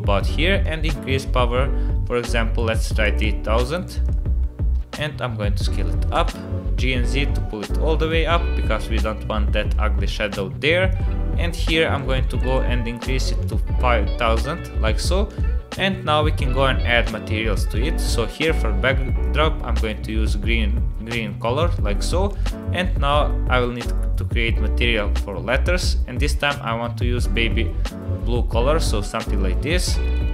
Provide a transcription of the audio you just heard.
about here and increase power. For example, let's try 3000, and I'm going to scale it up, G and Z to pull it all the way up because we don't want that ugly shadow there. And here I'm going to go and increase it to 5000 like so. And now we can go and add materials to it. So here for backdrop I'm going to use green color like so. And now I will need to create material for letters, and this time I want to use baby blue color, so something like this.